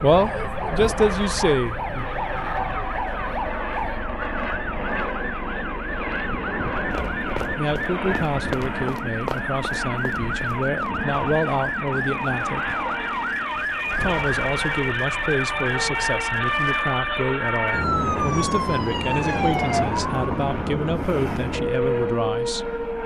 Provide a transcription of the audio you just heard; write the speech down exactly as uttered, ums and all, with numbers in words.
Well, just as you say. We had quickly passed over Cape May, across the sandy beach, and were now well out over the Atlantic. Tom was also given much praise for his success in making the craft go at all, for Mister Fenwick and his acquaintances had about given up hope that she ever would rise.